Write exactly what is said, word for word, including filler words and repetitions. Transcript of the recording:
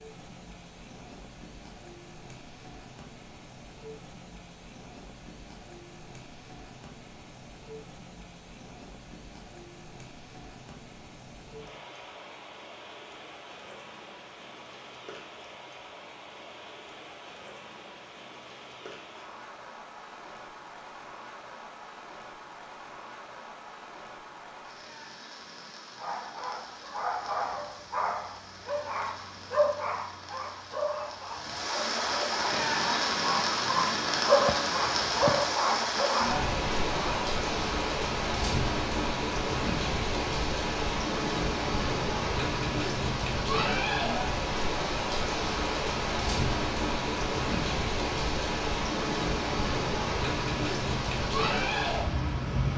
(no speech)